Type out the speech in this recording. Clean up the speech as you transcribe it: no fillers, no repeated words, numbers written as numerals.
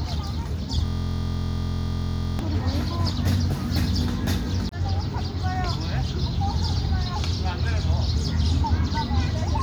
(no speech)